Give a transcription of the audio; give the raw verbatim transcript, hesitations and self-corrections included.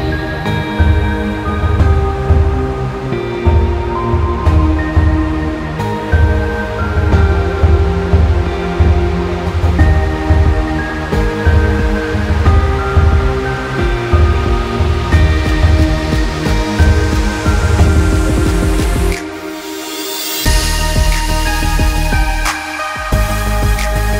(no speech)